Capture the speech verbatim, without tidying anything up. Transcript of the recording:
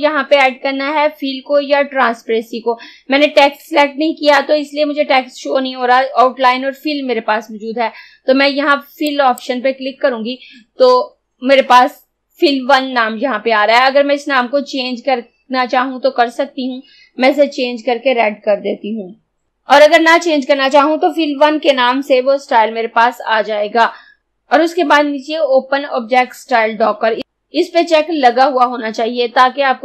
यहाँ पे ऐड करना है फील को या ट्रांसपेरेंसी को। मैंने टेक्स्ट सिलेक्ट नहीं किया तो इसलिए मुझे टेक्स्ट शो नहीं हो रहा, आउटलाइन और फील मेरे पास मौजूद है। तो मैं यहाँ फिल ऑप्शन पे क्लिक करूंगी तो मेरे पास फिल वन नाम यहाँ पे आ रहा है। अगर मैं इस नाम को चेंज करना चाहूँ तो कर सकती हूँ, मैं इसे चेंज करके रेड कर देती हूँ। और अगर ना चेंज करना चाहूँ तो फिल वन के नाम से वो स्टाइल मेरे पास आ जाएगा। और उसके बाद नीचे ओपन ऑब्जेक्ट स्टाइल डॉकर, इस पे चेक लगा हुआ होना चाहिए ताकि आपको